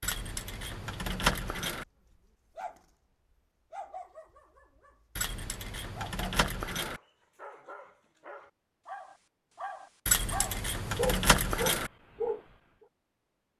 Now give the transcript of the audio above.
(no speech)